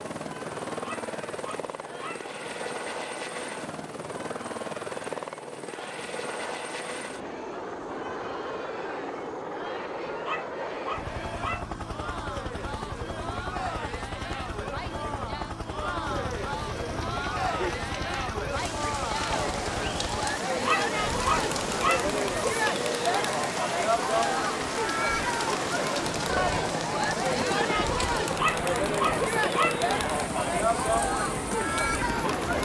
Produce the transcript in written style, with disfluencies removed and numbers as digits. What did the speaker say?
(no speech)